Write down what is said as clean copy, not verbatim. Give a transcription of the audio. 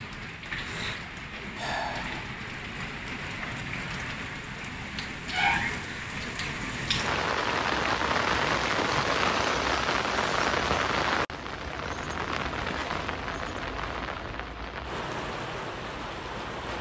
(no speech)